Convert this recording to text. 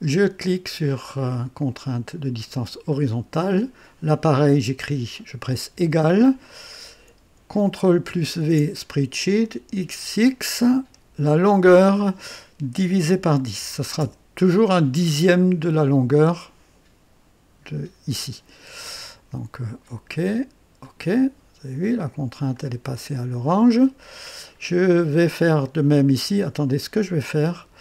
Je clique sur contrainte de distance horizontale. Là, pareil, je presse égal. CTRL plus V, spreadsheet, XX, la longueur divisée par 10. Ça sera toujours un dixième de la longueur ici. Donc, OK. Vous avez vu, la contrainte, elle est passée à l'orange. Je vais faire de même ici. Attendez, ce que je vais faire,